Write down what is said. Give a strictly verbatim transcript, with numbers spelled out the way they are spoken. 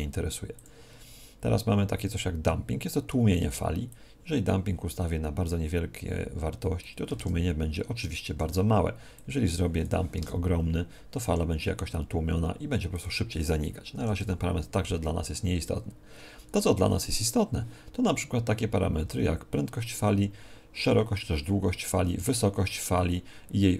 interesuje. Teraz mamy takie coś jak dumping. Jest to tłumienie fali. Jeżeli dumping ustawię na bardzo niewielkie wartości, to to tłumienie będzie oczywiście bardzo małe. Jeżeli zrobię dumping ogromny, to fala będzie jakoś tam tłumiona i będzie po prostu szybciej zanikać. Na razie ten parametr także dla nas jest nieistotny. To, co dla nas jest istotne, to na przykład takie parametry jak prędkość fali, szerokość, też długość fali, wysokość fali i jej